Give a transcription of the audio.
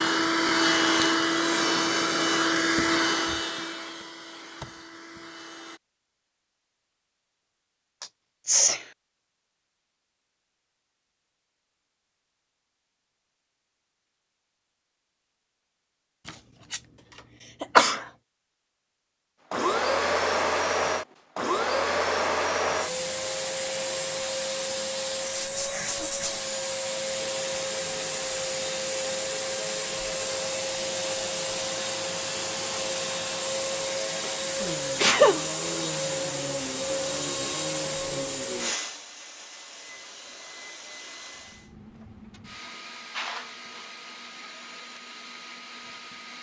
(no speech)